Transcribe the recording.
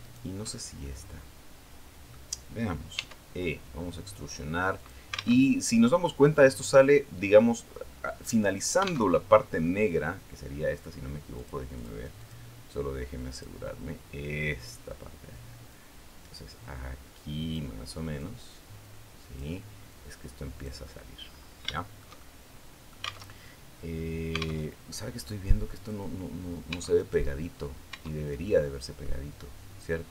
Y no sé si esta. Veamos. Vamos a extrusionar. Y si nos damos cuenta, esto sale, digamos, finalizando la parte negra, que sería esta, si no me equivoco, déjenme ver. Solo déjenme asegurarme. Esta parte. Entonces, aquí más o menos. ¿Sí? Es que esto empieza a salir. ¿Ya? ¿Sabe que estoy viendo que esto no se ve pegadito? Y debería de verse pegadito, ¿cierto?